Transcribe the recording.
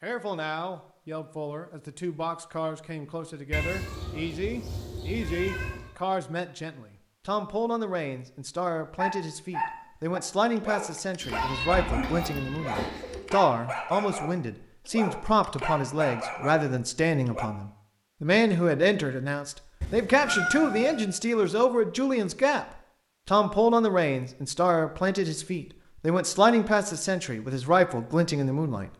Careful now, yelled Fuller as the two boxcars came closer together. Easy, easy. Cars met gently. Tom pulled on the reins and Starr planted his feet. They went sliding past the sentry with his rifle glinting in the moonlight. Starr, almost winded, seemed propped upon his legs rather than standing upon them. The man who had entered announced, "They've captured 2 of the engine stealers over at Julian's Gap." Tom pulled on the reins and Starr planted his feet. They went sliding past the sentry with his rifle glinting in the moonlight.